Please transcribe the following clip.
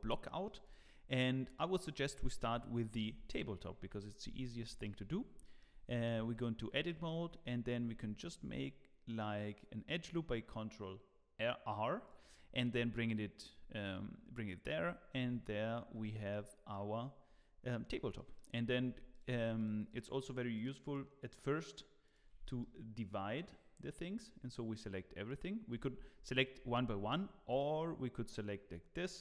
block out. And I would suggest we start with the tabletop because it's the easiest thing to do. We go into edit mode, and then we can just make like an edge loop by Ctrl R, and then bring it there, and there we have our tabletop. And then it's also very useful at first to divide the things, and so we select everything. We could select one by one, or we could select like this